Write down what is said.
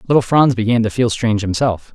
Little Franz began to feel strange himself.